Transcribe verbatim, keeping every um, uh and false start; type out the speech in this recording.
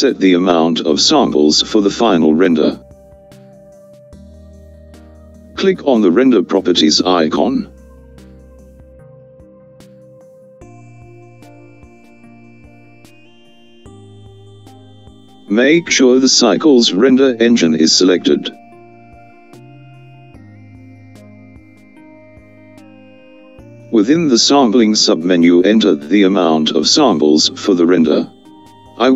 Set the amount of samples for the final render. Click on the Render Properties icon. Make sure the Cycles render engine is selected. Within the Sampling submenu, enter the amount of samples for the render.